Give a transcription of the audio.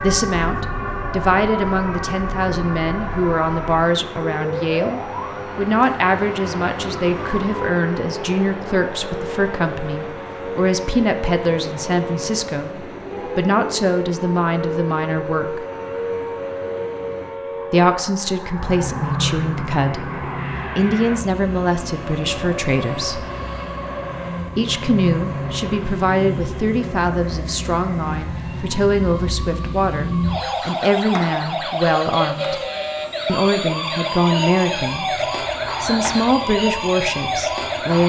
This amount, divided among the 10,000 men who were on the bars around Yale, would not average as much as they could have earned as junior clerks with the fur company or as peanut peddlers in San Francisco, but not so does the mind of the miner work. The oxen stood complacently chewing the cud. Indians never molested British fur traders. Each canoe should be provided with 30 fathoms of strong line for towing over swift water, and every man well armed. When Oregon had gone American, some small British warships lay